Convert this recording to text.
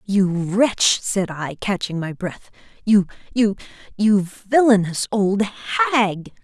"You wretch," said I, catching my breath. You villainous old hag!"